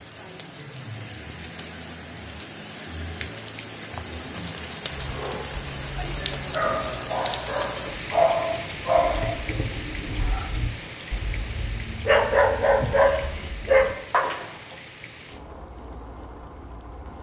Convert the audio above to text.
(no speech)